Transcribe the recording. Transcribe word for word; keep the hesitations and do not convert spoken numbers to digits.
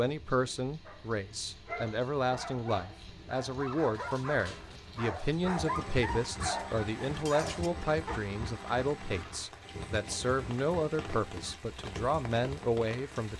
any person, race, and everlasting life, as a reward for merit. The opinions of the papists are the intellectual pipe dreams of idle pates, that serve no other purpose but to draw men away from the